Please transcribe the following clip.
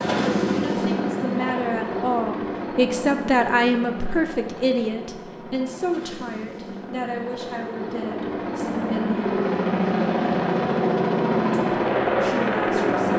"Nothing is the matter at all, except that I am a perfect idiot, and so tired that I wish I were dead," said Billy. She roused herself.